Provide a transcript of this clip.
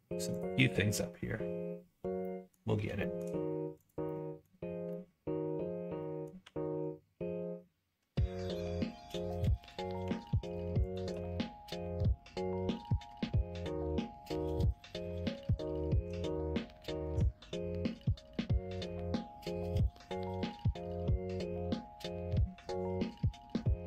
a few things up here. We'll get it.